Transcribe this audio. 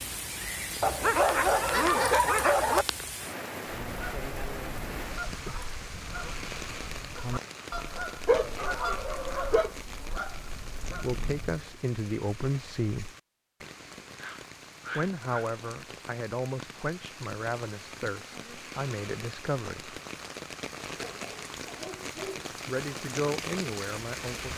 Will take us into the open sea. When, however, I had almost quenched my ravenous thirst, I made a discovery. Ready to go anywhere my uncle